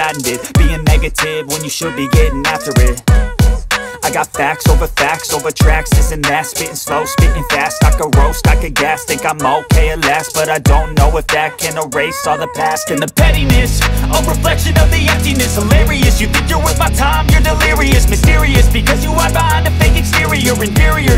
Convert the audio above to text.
Being negative when you should be getting after it. I got facts over tracks, this and that. Spitting slow, spitting fast, I could roast, I could gas. Think I'm okay at last, but I don't know if that can erase all the past. And the pettiness, a reflection of the emptiness. Hilarious, you think you're worth my time, you're delirious. Mysterious, because you hide behind a fake exterior. Inferior